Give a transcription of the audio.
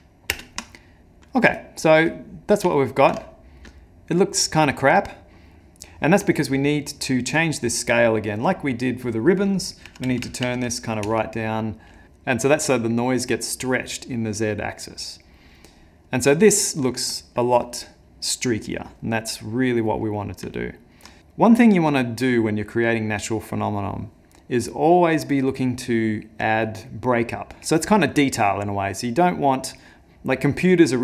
Okay, so that's what we've got. It looks kind of crap. And that's because we need to change this scale again. Like we did for the ribbons, we need to turn this kind of right down. And so that's so the noise gets stretched in the Z axis. And so this looks a lot streakier, and that's really what we wanted to do. One thing you want to do when you're creating natural phenomenon is always be looking to add breakup. So it's kind of detail in a way. So you don't want, like computers are